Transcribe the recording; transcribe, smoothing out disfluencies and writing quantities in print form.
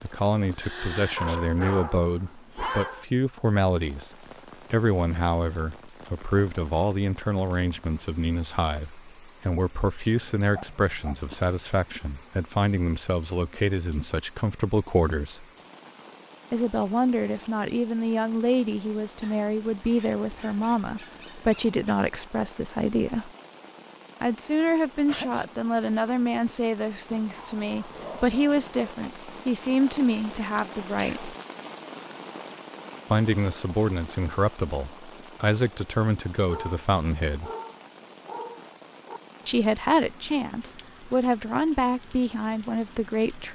The colony took possession of their new abode, but few formalities. Everyone, however, approved of all the internal arrangements of Nina's hive, and were profuse in their expressions of satisfaction at finding themselves located in such comfortable quarters. Isabel wondered if not even the young lady he was to marry would be there with her mamma, but she did not express this idea. I'd sooner have been shot than let another man say those things to me, but he was different. He seemed to me to have the right. Finding the subordinates incorruptible, Isaac determined to go to the fountainhead. She had had a chance, would have drawn back behind one of the great trees.